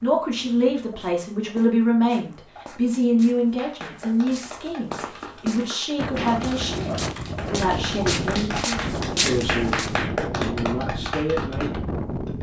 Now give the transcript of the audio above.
Nor could she leave the place in which Willoughby remained, busy in new engagements and new schemes, in which she could have no share, without shedding many tears. "Poor soul! He will not stay at night.